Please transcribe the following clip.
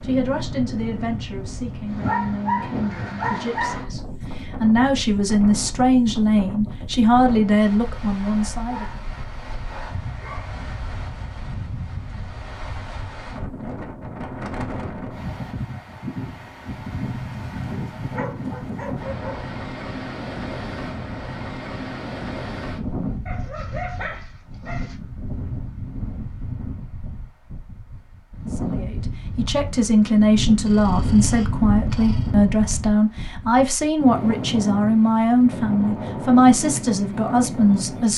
She had rushed into the adventure of seeking her unknown kindred, the gypsies, and now she was in this strange lane. She hardly dared look on one side of it. He checked his inclination to laugh and said quietly, her dress down, "I've seen what riches are in my own family, for my sisters have got husbands as